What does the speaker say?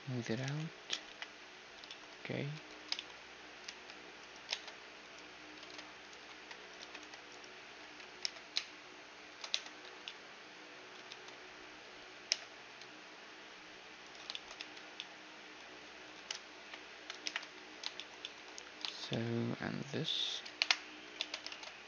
Move it out. Okay. So, and this.